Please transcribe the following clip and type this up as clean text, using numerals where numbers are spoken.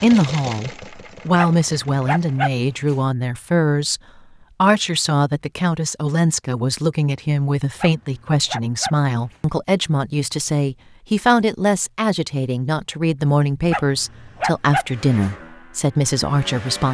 In the hall, while Mrs. Welland and May drew on their furs, Archer saw that the Countess Olenska was looking at him with a faintly questioning smile. Uncle Edgemont used to say he found it less agitating not to read the morning papers till after dinner, said Mrs. Archer responsibly.